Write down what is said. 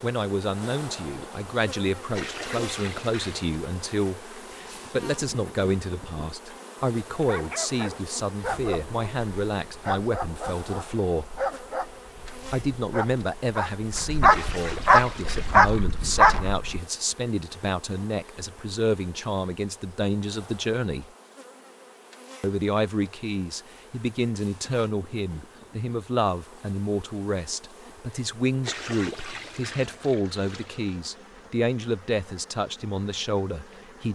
When I was unknown to you, I gradually approached closer and closer to you until... But let us not go into the past. I recoiled, seized with sudden fear. My hand relaxed, my weapon fell to the floor. I did not remember ever having seen it before. Doubtless at the moment of setting out she had suspended it about her neck as a preserving charm against the dangers of the journey. Over the ivory keys, he begins an eternal hymn, the hymn of love and immortal rest. But his wings droop, his head falls over the keys. The angel of death has touched him on the shoulder.